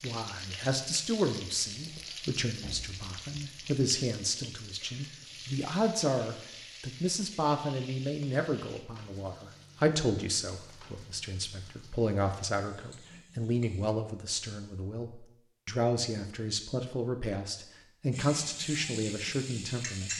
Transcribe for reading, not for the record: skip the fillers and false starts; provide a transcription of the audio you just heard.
Why, asked the steward, Lucy, returned Mr. Boffin, with his hand still to his chin. The odds are that Mrs. Boffin and me may never go upon the water. I told you so, quoth Mr. Inspector, pulling off his outer coat and leaning well over the stern with a will. Drowsy after his plentiful repast, and constitutionally of a shirking temperament,